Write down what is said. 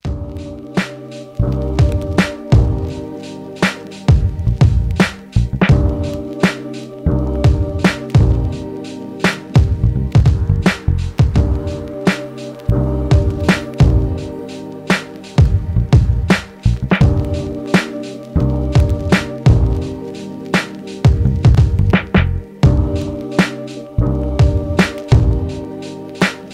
(no speech)